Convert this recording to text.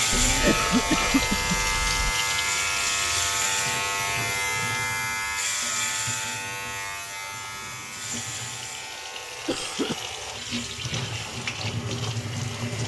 (no speech)